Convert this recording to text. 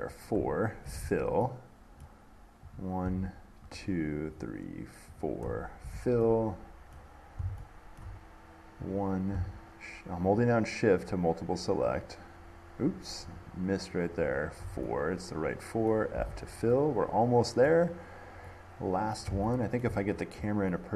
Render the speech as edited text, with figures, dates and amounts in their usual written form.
4, fill, 1, 2, 3, 4, fill, 1, I'm holding down shift to multiple select, oops, missed right there, 4, it's the right 4, F to fill, we're almost there, last one. I think if I get the camera in a